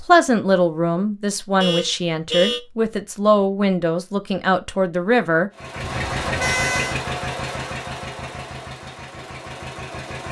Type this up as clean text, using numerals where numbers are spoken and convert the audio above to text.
pleasant little room, this one which she entered, with its low windows looking out toward the river.